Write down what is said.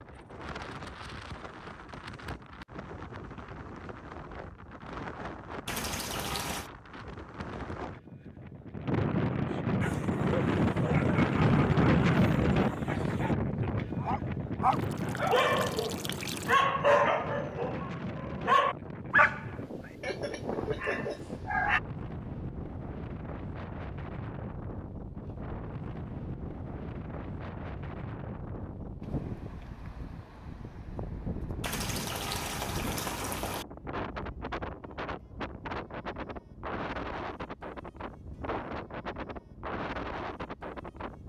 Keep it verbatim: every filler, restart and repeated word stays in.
(no speech)